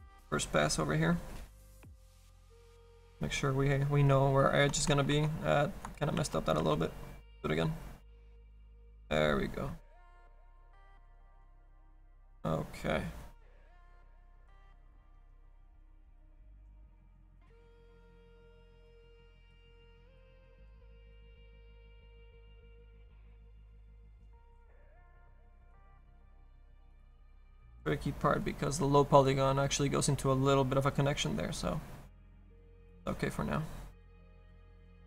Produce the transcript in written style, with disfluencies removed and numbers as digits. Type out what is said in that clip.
First pass over here. Make sure we know where our edge is gonna be. Kind of messed up that a little bit. Do it again. There we go. Okay. Tricky part because the low polygon actually goes into a little bit of a connection there, so okay for now.